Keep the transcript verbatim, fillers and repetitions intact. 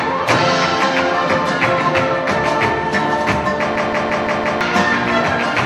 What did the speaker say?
(no speech)